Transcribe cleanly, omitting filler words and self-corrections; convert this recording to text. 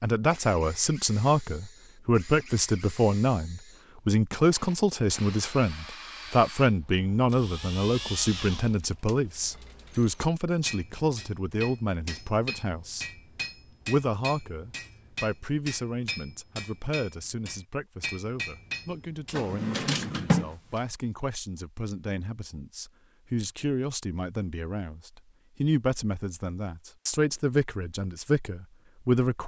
and at that hour Simpson Harker, who had breakfasted before 9, was in close consultation with his friend, that friend being none other than the local superintendent of police, who was confidentially closeted with the old man in his private house, whither Harker, by previous arrangement, had repaired as soon as his breakfast was over, not going to draw any attention to himself by asking questions of present-day inhabitants, whose curiosity might then be aroused. He knew better methods than that. Straight to the vicarage and its vicar, with a request